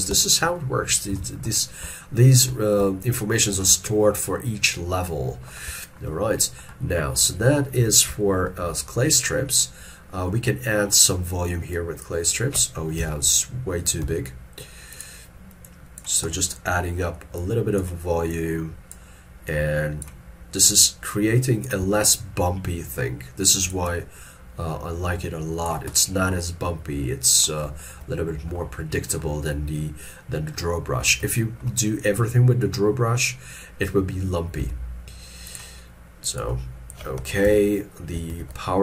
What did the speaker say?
This is how it works. These informations are stored for each level. All right. Now, so that is for clay strips. We can add some volume here with clay strips. Oh yeah, it's way too big. So just adding up a little bit of volume, and this is creating a less bumpy thing. This is why I like it a lot. It's not as bumpy. It's a little bit more predictable than the draw brush. If you do everything with the draw brush, it will be lumpy. So, okay, the power